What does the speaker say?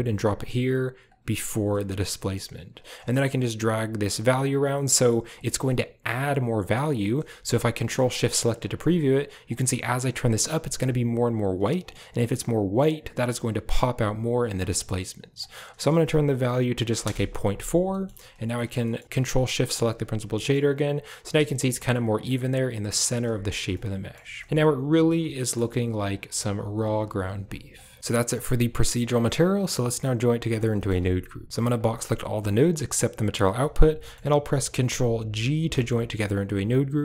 and drop it here before the displacement. And then I can just drag this value around, so it's going to add more value. So if I Control Shift select it to preview it, you can see as I turn this up, it's going to be more and more white. And if it's more white, that is going to pop out more in the displacements. So I'm going to turn the value to just like a 0.4. And now I can Control Shift select the principled shader again. So now you can see it's kind of more even there in the center of the shape of the mesh. And now it really is looking like some raw ground beef. So that's it for the procedural material. So let's now join it together into a node group. So I'm going to box select all the nodes except the material output, and I'll press Control G to join it together into a node group.